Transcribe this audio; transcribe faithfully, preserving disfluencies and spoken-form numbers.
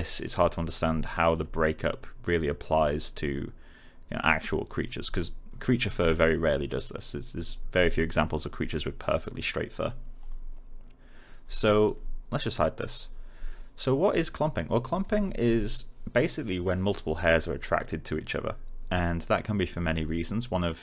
it's, it's hard to understand how the breakup really applies to you know, actual creatures, because creature fur very rarely does this. There's, there's very few examples of creatures with perfectly straight fur. So let's just hide this. So what is clumping? Well, clumping is basically when multiple hairs are attracted to each other, and that can be for many reasons. One of